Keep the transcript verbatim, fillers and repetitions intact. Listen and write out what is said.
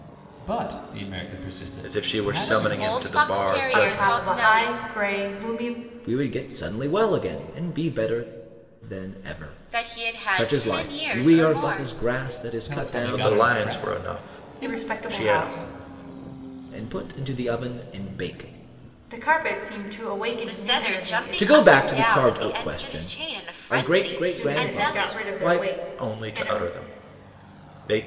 But, the American persisted. As if she were summoning him to the bar. I have a high, gray, gloomy... We would get suddenly well again, and be better than ever. That he had had Such is life. We are but as grass that is cut down. But the lions were enough. The respectable she house. And put into the oven and baked. The carpet seemed to awaken the setter jumping To go back to the carved oak question, my great-great-grandfather, why, only to utter them.